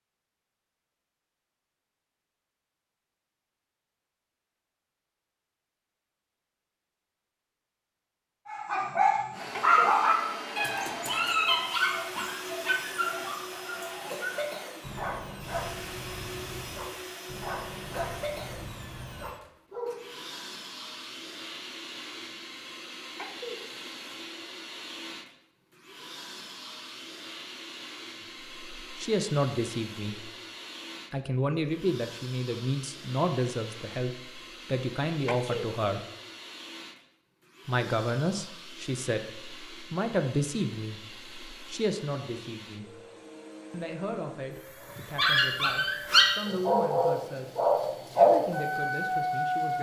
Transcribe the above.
She has not deceived me. I can only repeat that she neither needs nor deserves the help that you kindly offer to her. My governess, she said, might have deceived me. She has not deceived me. And I heard of it, the captain replied, from the woman herself. Everything that could distress me, she was